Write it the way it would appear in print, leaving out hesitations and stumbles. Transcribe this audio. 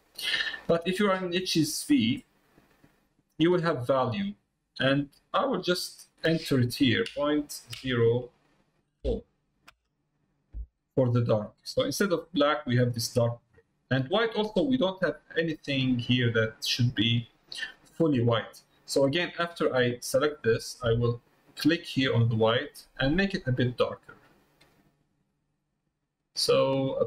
But if you are in HSV, you will have value, and I will just enter it here, 0.04 for the dark. So instead of black, we have this dark gray. And white also, we don't have anything here that should be fully white. So again, after I select this, I will click here on the white and make it a bit darker. So